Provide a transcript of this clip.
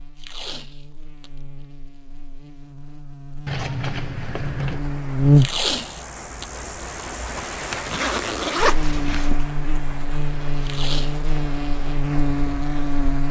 (no speech)